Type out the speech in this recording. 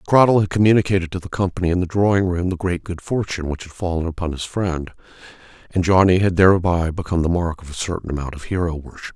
Cradell had communicated to the company in the drawing room the great good fortune which had fallen upon his friend, and Johnny had thereby become the mark of a certain amount of hero worship.